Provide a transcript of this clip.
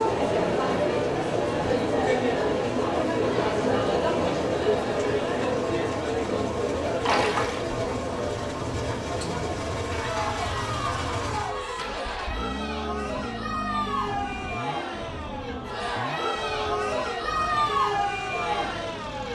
(no speech)